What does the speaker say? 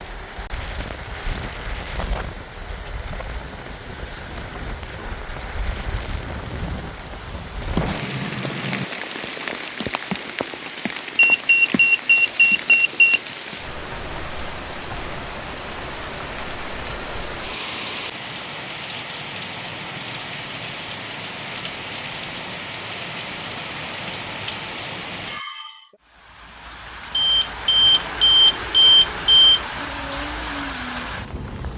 (no speech)